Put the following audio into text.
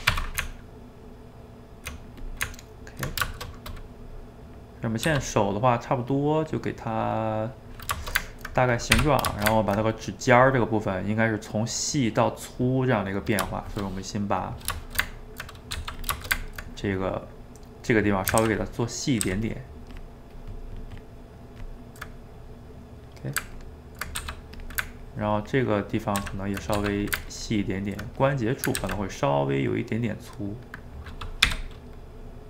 OK， 那么现在手的话，差不多就给它大概形状，然后把那个指尖儿这个部分应该是从细到粗这样的一个变化，所以我们先把这个地方稍微给它做细一点点。OK， 然后这个地方可能也稍微细一点点，关节处可能会稍微有一点点粗。